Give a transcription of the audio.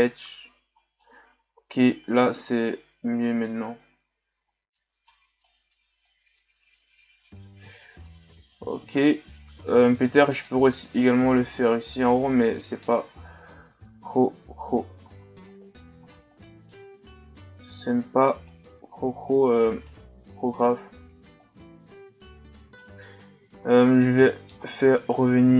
Ok, là c'est mieux maintenant. Ok, peut-être je pourrais également le faire ici en haut, mais c'est pas trop sympa, trop grave. Je vais faire revenir